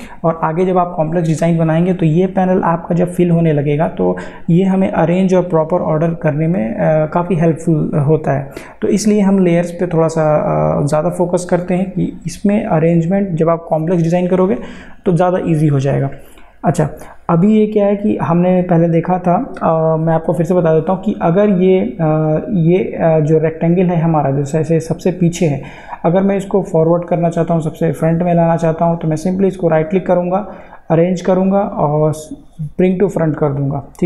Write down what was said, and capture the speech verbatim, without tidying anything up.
और आगे जब आप कॉम्प्लेक्स डिज़ाइन बनाएंगे तो ये पैनल आपका जब फिल होने लगेगा तो ये हमें अरेंज और प्रॉपर ऑर्डर करने में काफ़ी हेल्पफुल होता है। तो इसलिए हम लेयर्स पे थोड़ा सा ज़्यादा फोकस करते हैं कि इसमें अरेंजमेंट जब आप कॉम्प्लेक्स डिज़ाइन करोगे तो ज़्यादा ईजी हो जाएगा। अच्छा, अभी ये क्या है कि हमने पहले देखा था, आ, मैं आपको फिर से बता देता हूँ कि अगर ये आ, ये आ, जो रेक्टेंगल है हमारा जैसे ऐसे सबसे पीछे है, अगर मैं इसको फॉरवर्ड करना चाहता हूँ, सबसे फ्रंट में लाना चाहता हूँ, तो मैं सिंपली इसको राइट क्लिक करूँगा, अरेंज करूँगा और ब्रिंग टू फ्रंट कर दूँगा।